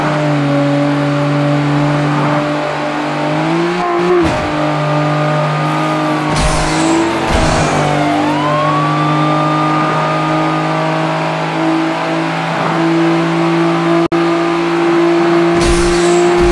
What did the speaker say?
(no speech)